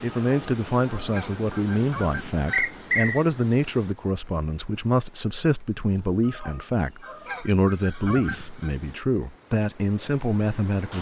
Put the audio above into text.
It remains to define precisely what we mean by fact, and what is the nature of the correspondence which must subsist between belief and fact, in order that belief may be true. That in simple mathematical